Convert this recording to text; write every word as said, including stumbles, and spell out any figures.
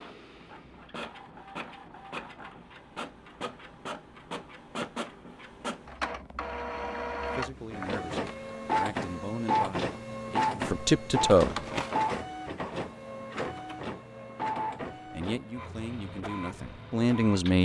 Physically and nervously, racked in bone and body, from tip to toe. And yet you claim you can do nothing. Landing was made